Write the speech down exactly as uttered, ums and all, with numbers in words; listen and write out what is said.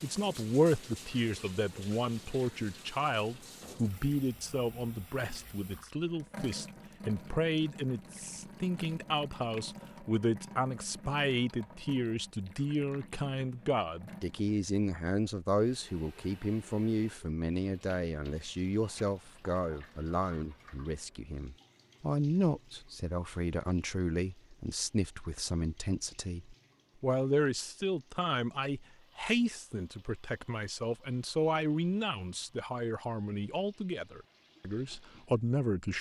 It's not worth the tears of that one tortured child who beat itself on the breast with its little fist and prayed in its stinking outhouse with its unexpiated tears to dear, kind God. Dickie is in the hands of those who will keep him from you for many a day unless you yourself go alone and rescue him. I'm not, said Elfrida untruly, and sniffed with some intensity. While there is still time, I hasten to protect myself, and so I renounce the higher harmony altogether. Ought never to